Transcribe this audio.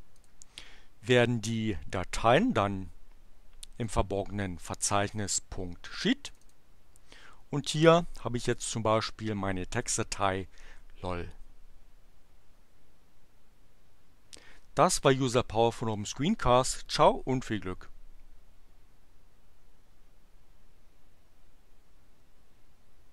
werden die Dateien dann im verborgenen Verzeichnis .sheet und hier habe ich jetzt zum Beispiel meine Textdatei lol. Das war User Power von Open Screencast. Ciao und viel Glück!